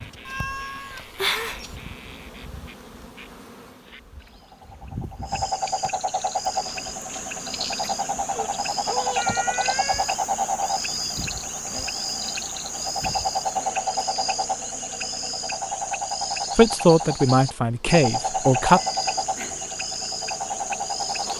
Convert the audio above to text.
Fritz thought that we might find a cave or cut.